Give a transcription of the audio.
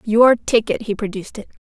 "Your ticket," he produced it.